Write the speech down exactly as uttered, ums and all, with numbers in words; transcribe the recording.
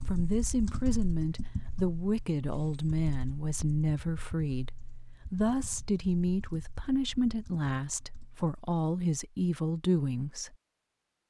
From this imprisonment the wicked old man was never freed. Thus did he meet with punishment at last for all his evil doings.